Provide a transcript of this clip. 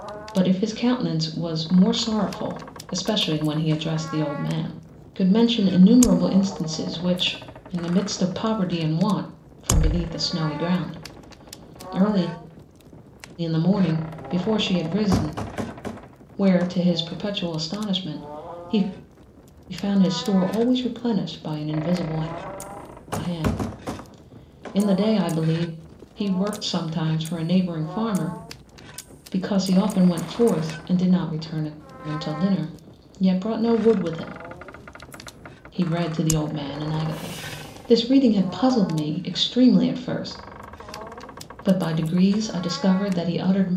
But if his countenance was more sorrowful, especially when he addressed the old man, could mention innumerable instances which, in the midst of poverty and want, from beneath the snowy ground, early in the morning, before she had risen, where, to his perpetual astonishment, he found his store always replenished by an invisible hand. In the day, I believe, he worked sometimes for a neighboring farmer, because he often went forth and did not return until dinner, yet brought no wood with him. He read to the old man and Agatha. This reading had puzzled me extremely at first, but by degrees I discovered that he uttered